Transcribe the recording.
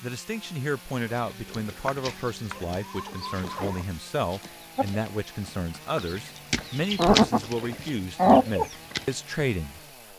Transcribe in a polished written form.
The distinction here pointed out between the part of a person's life which concerns only himself and that which concerns others, many persons will refuse to admit, is trading.